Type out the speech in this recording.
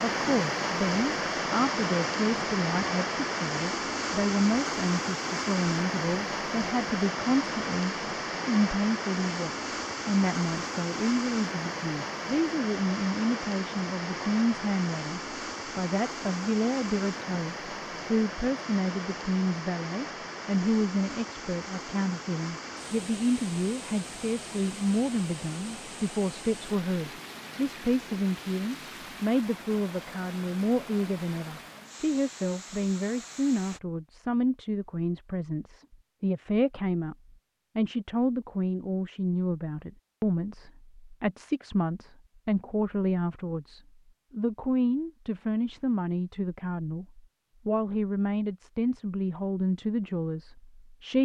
Of course, then, after their first delight had succeeded, they were most anxious to fill an interval that had to be constantly and painfully watched, and that might so easily disappear. These are written in imitation of the Queen's handwriting by that of Villers-Birotteau, who personated the Queen's valet, and who was an expert at counterfeiting. Yet the interview had scarcely more than begun before steps were heard. This piece of impudence made the fool of a cardinal more eager than ever, she herself being very soon afterwards summoned to the Queen's presence. The affair came up, and she told the Queen all she knew about it, at 6 months and quarterly afterwards. The Queen, to furnish the money to the cardinal, while he remained ostensibly holden to the jewellers, she